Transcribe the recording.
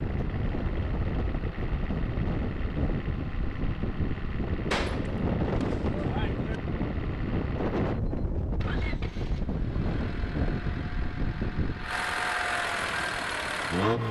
(no speech)